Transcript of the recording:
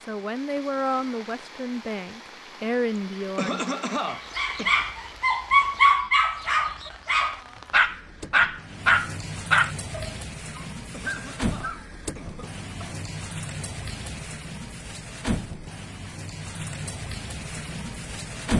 So when they were on the western bank, Arinbjorn...